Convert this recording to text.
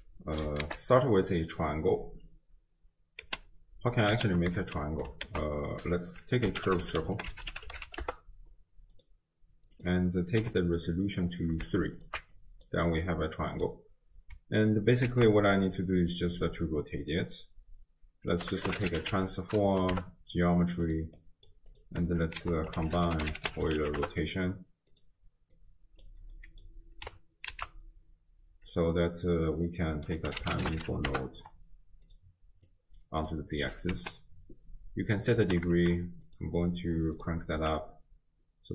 start with a triangle. How can I actually make a triangle? Let's take a curved circle and take the resolution to 3. Then we have a triangle. And basically what I need to do is just to rotate it. Let's just take a transform geometry and let's combine Euler rotation so that we can take a time for node onto the z-axis. You can set a degree. I'm going to crank that up